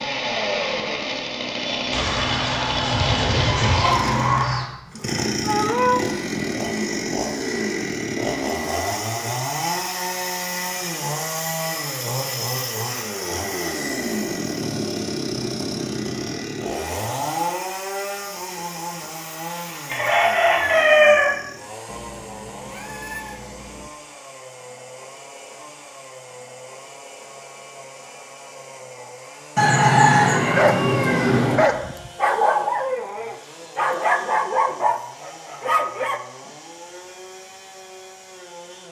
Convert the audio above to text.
(no speech)